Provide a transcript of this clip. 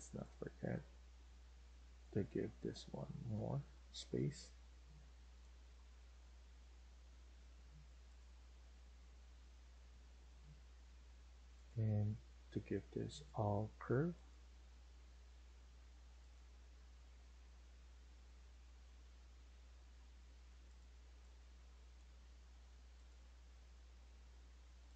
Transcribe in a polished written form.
Let's not forget to give this one more space. And to give this all curve.